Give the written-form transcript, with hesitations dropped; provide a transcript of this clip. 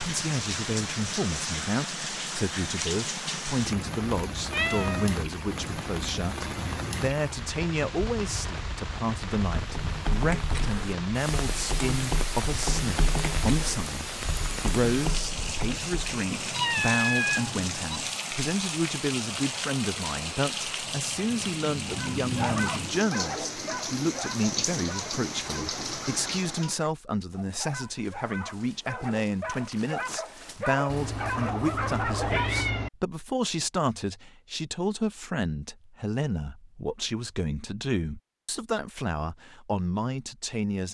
Concierges will be able to inform us about, said Rouletabille, pointing to the lodge, the door and windows of which were close shut. There Titania always slept a part of the night, wrapped in the enamelled skin of a snake. On the side, he rose, paid for his drink, bowed and went out. Presented Rouletabille as a good friend of mine, but as soon as he learnt that the young man was a journalist, he looked at me very reproachfully, excused himself under the necessity of having to reach Epinay in 20 minutes, bowed and whipped up his horse. But before she started, she told her friend, Helena, what she was going to do. Of that flower on my Titania's